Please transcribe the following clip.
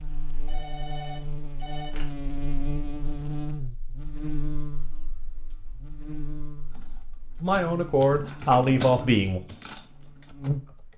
My own accord, I'll leave off being one.